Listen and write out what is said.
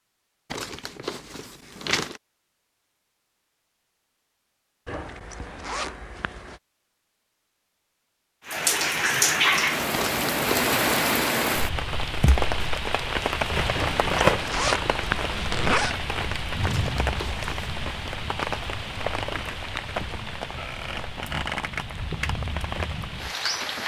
(no speech)